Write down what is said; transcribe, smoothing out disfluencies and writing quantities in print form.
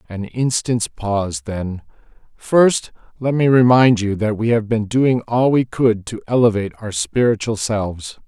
An instant's pause then. First, let me remind you that we have been doing all we could to elevate our spiritual selves.